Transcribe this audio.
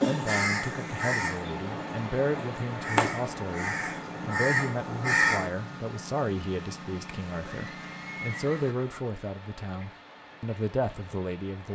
Then Balin took up the head of the lady, and bare it with him to his hostelry, and there he met with his squire, that was sorry he had displeased King Arthur. And so they rode forth out of the town. Of the Death of the Lady of the